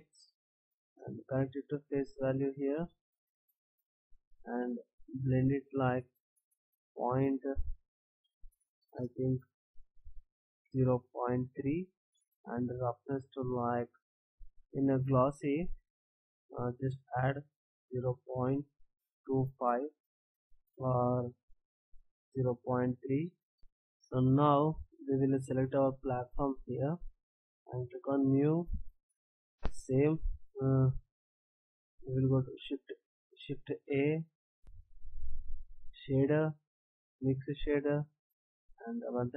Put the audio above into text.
and connect it to face value here and blend it like point, I think 0.3, and roughness to like in a glossy just add 0.25 or 0.3. So now we will select our platform here and click on new, save. We will go to shift A, shader, mix shader, and